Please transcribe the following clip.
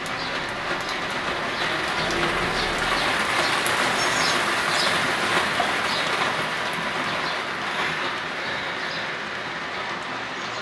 (no speech)